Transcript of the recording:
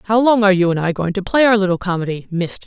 How long are you and I going to play our little comedy, Mr.